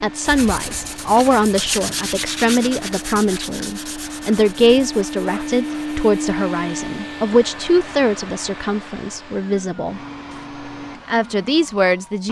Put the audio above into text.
At sunrise, all were on the shore at the extremity of the promontory, and their gaze was directed towards the horizon, of which 2/3 of the circumference were visible. After these words, the